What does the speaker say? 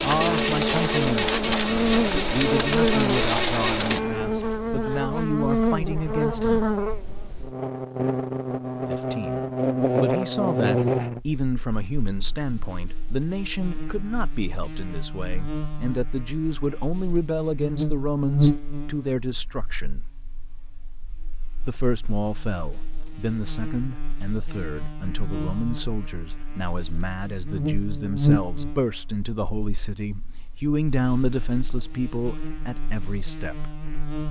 Ah, my countrymen, we did nothing with our God in the past, but now you are fighting against Him. 15. But he saw that, even from a human standpoint, the nation could not be helped in this way, and that the Jews would only rebel against the Romans to their destruction. The first wall fell, then the second and the third, until the Roman soldiers, now as mad as the Jews themselves, burst into the holy city, hewing down the defenseless people at every step.